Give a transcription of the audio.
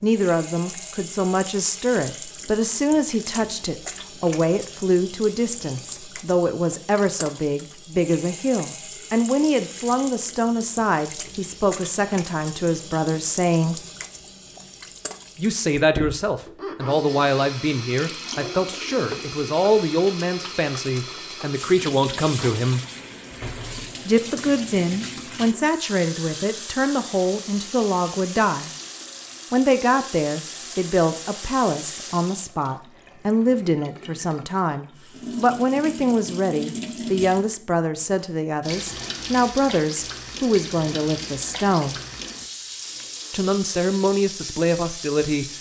Neither of them could so much as stir it, but as soon as he touched it, away it flew to a distance, though it was ever so big as a hill. And when he had flung the stone aside, he spoke a second time to his brothers, saying, "You say that yourself, and all the while I've been here I felt sure it was all the old man's fancy, and the creature won't come to him." Dip the goods in. When saturated with it, turn the whole into the logwood dye. When they got there, they built a palace on the spot, and lived in it for some time. But when everything was ready, the youngest brother said to the others, "Now, brothers, who is going to lift the stone?" To an unceremonious display of hostility,